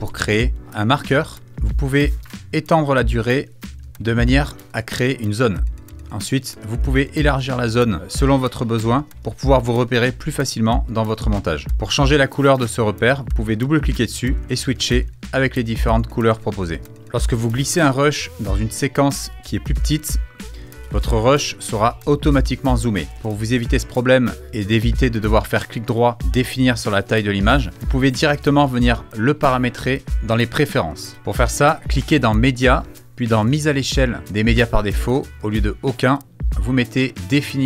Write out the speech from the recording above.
Pour créer un marqueur, vous pouvez étendre la durée de manière à créer une zone. Ensuite, vous pouvez élargir la zone selon votre besoin pour pouvoir vous repérer plus facilement dans votre montage. Pour changer la couleur de ce repère, vous pouvez double-cliquer dessus et switcher avec les différentes couleurs proposées. Lorsque vous glissez un rush dans une séquence qui est plus petite, votre rush sera automatiquement zoomé. Pour vous éviter ce problème et d'éviter de devoir faire clic droit, définir sur la taille de l'image, vous pouvez directement venir le paramétrer dans les préférences. Pour faire ça, cliquez dans Médias, puis dans Mise à l'échelle des médias par défaut, au lieu de Aucun, vous mettez Définir